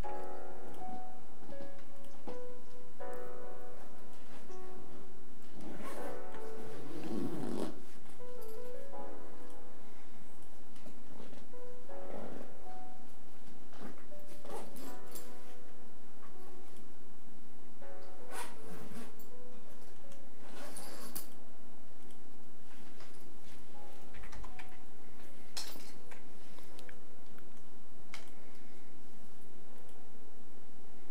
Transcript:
(no speech)